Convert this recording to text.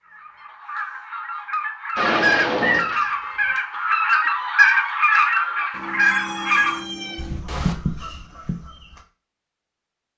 (no speech)